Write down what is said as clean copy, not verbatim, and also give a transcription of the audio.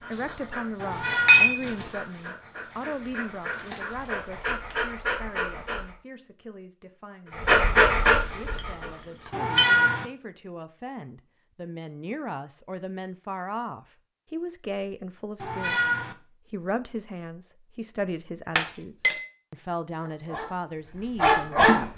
Erect upon the rock, angry and threatening, Otto Liedenbrock was a rather grotesque, fierce parody upon fierce Achilles defying them. Which then of the two is it safer to offend, the men near us or the men far off? He was gay and full of spirits. He rubbed his hands, he studied his attitudes. He fell down at his father's knees and wept.